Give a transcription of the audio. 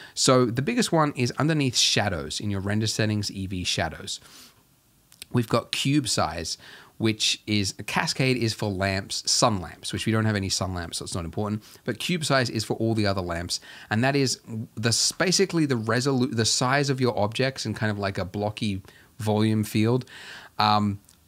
So the biggest one is underneath shadows in your render settings, Eevee shadows. We've got cube size, which is a cascade is for lamps, sun lamps, which we don't have any sun lamps, so it's not important. But cube size is for all the other lamps, and that is basically the size of your objects and kind of like a blocky volume field